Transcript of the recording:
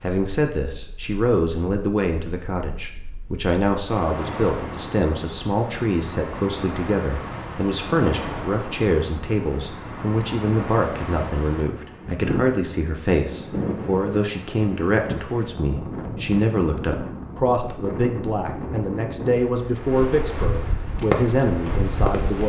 Having said this, she rose and led the way into the cottage, which I now saw was built of the stems of small trees set closely together, and was furnished with rough chairs and tables from which even the bark had not been removed. I could hardly see her face, for though she came direct towards me, she never looked up. Crossed the Big Black, and the next day was before Vicksburg, with his enemy inside the walls.